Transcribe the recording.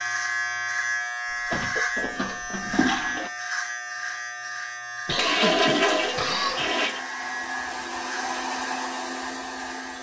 (no speech)